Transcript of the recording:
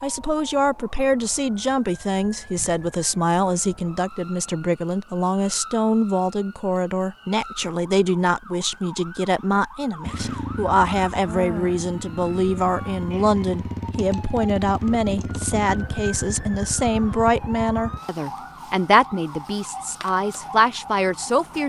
"I suppose you are prepared to see jumpy things," he said with a smile as he conducted Mr. Briggerland along a stone-vaulted corridor. "Naturally, they do not wish me to get at my enemies, who I have every reason to believe are in London." He had pointed out many sad cases in the same bright manner. And that made the beast's eyes flash fire so fierce